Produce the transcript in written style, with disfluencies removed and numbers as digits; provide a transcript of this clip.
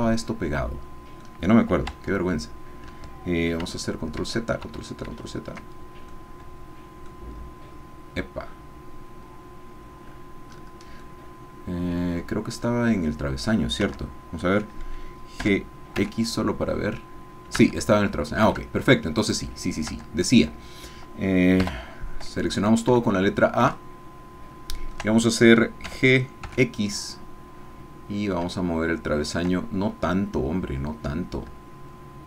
esto pegado? Ya no me acuerdo, qué vergüenza. Vamos a hacer control Z, control Z, control Z. Epa. Creo que estaba en el travesaño, ¿cierto? Vamos a ver. GX solo para ver. Sí, estaba en el travesaño. Ah, ok, perfecto. Entonces sí. Decía. Seleccionamos todo con la letra A. Y vamos a hacer GX. Y vamos a mover el travesaño. No tanto, hombre, no tanto.